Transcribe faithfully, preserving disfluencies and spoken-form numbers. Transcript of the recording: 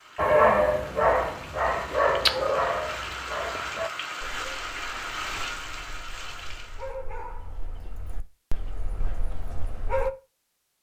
(no speech)